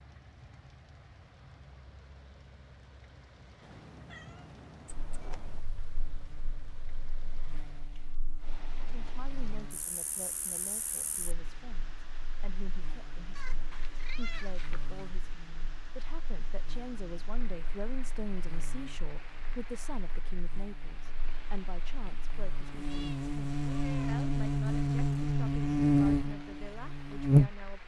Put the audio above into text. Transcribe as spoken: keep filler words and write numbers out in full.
He finally noticed in the clerk from the law court who were his friends, and whom he kept in his care. He fled with all his men. It happened that Cienzo was one day throwing stones on the seashore with the son of the King of Naples, and by chance broke his wrist. Well, might not object to stopping in the garden of the villa, which we are now